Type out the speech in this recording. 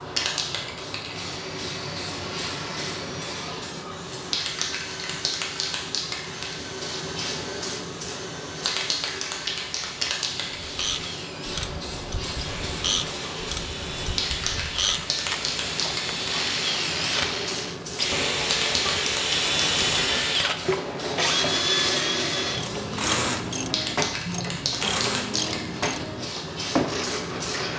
(no speech)